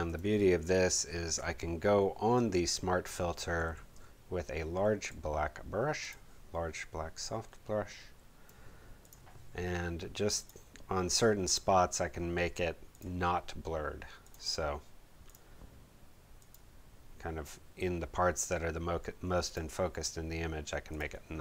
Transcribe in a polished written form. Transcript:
And the beauty of this is I can go on the Smart Filter with a large black brush, large black soft brush, and just on certain spots I can make it not blurred. So kind of in the parts that are the most in focus in the image, I can make it